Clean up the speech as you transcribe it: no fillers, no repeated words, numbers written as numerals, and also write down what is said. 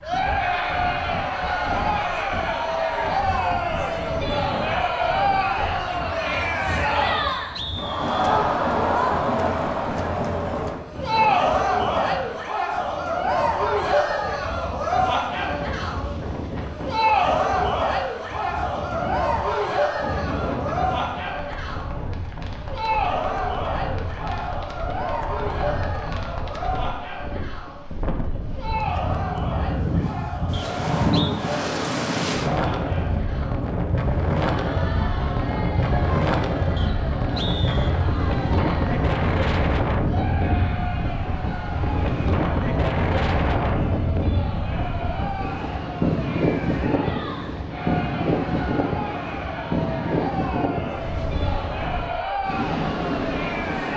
(no speech)